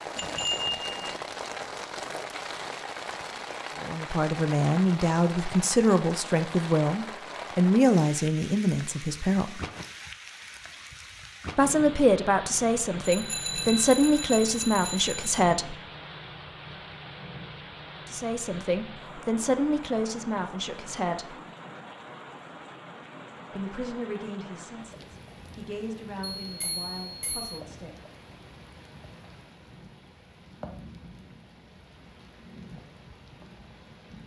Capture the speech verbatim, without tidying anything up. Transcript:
On the part of a man endowed with considerable strength of will and realizing the imminence of his peril. Basil appeared about to say something, then suddenly closed his mouth and shook his head. To say something, then suddenly closed his mouth and shook his head. When the prisoner regained his senses, he gazed around him with a wild, puzzled stare.